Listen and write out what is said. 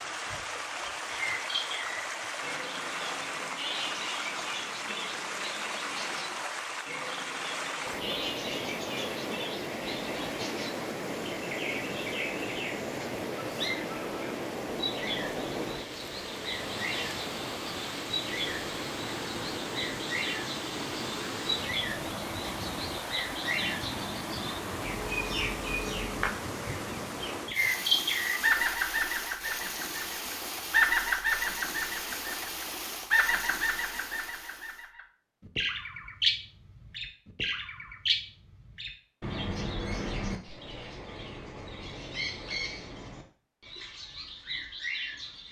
(no speech)